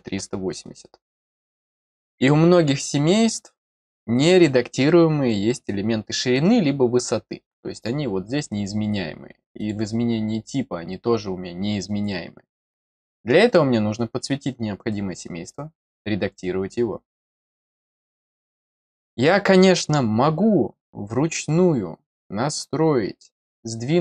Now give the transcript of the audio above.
380. И у многих семейств нередактируемые есть элементы ширины либо высоты. То есть они вот здесь неизменяемые. И в изменении типа они тоже у меня неизменяемые. Для этого мне нужно подсветить необходимое семейство, редактировать его. Я, конечно, могу вручную настроить, сдвинуть